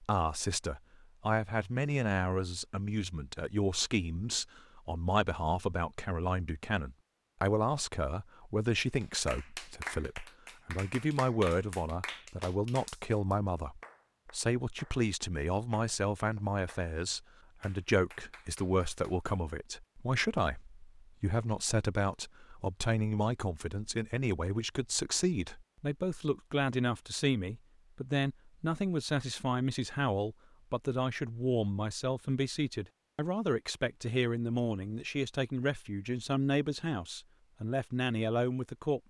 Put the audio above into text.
Ah, sister, I have had many an hour's amusement at your schemes on my behalf about Caroline Buchanan. I will ask her whether she thinks so, said Philip, and I give you my word of honour that I will not kill my mother. Say what you please to me of myself and my affairs, and a joke is the worst that will come of it. Why should I? You have not set about obtaining my confidence in any way which could succeed. They both looked glad enough to see me, but then nothing would satisfy Mrs. Howell but that I should warm myself and be seated. I rather expect to hear in the morning that she has taken refuge in some neighbour's house, and left Nanny alone with the corpse.